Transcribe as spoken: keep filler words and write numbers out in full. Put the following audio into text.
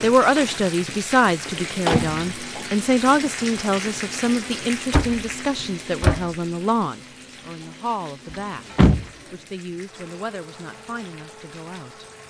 There were other studies besides to be carried on, and Saint Augustine tells us of some of the interesting discussions that were held on the lawn, or in the hall of the bath, which they used when the weather was not fine enough to go out.